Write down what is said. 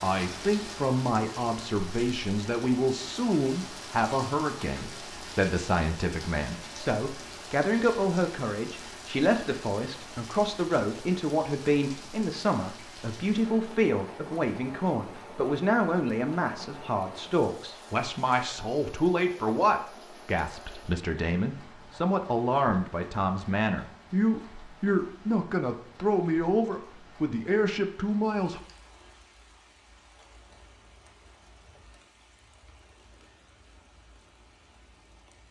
I think from my observations that we will soon have a hurricane, said the scientific man. So, gathering up all her courage, she left the forest and crossed the road into what had been, in the summer, a beautiful field of waving corn, but was now only a mass of hard stalks. Bless my soul, too late for what? Gasped Mr. Damon, somewhat alarmed by Tom's manner. You're not gonna throw me over with the airship 2 miles?